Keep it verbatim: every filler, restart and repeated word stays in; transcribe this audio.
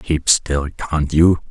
Hipster, can't you?